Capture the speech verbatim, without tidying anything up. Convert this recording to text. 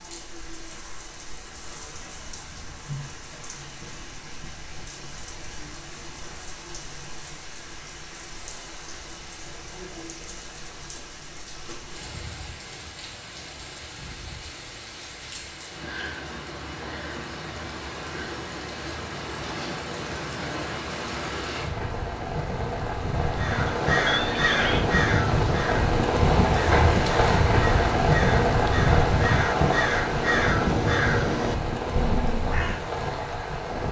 (no speech)